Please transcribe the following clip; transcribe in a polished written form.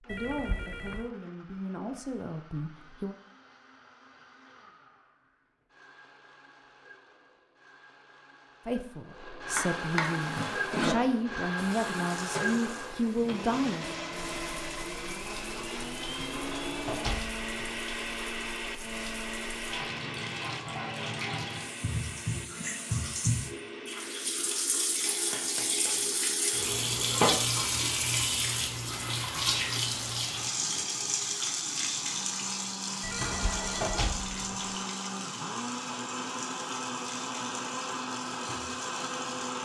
The door of the pavilion being also open, faithful, said the vizier. Shaib, when he recognizes you, he will die.